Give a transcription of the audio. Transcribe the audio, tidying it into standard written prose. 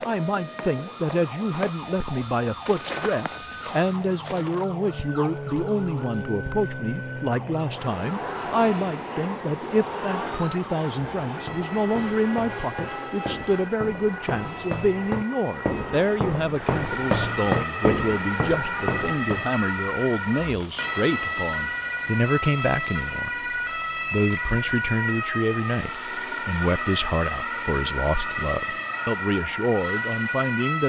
I might think that as you hadn't left me by a foot's breadth, and as by your own wish you were the only one to approach me, like last time, I might think that if that 20,000 francs was no longer in my pocket, it stood a very good chance of being in yours." "There you have a capital stone, which will be just the thing to hammer your old nails straight upon." They never came back any more, though the Prince returned to the tree every night, and wept his heart out for his lost love. Felt reassured on finding that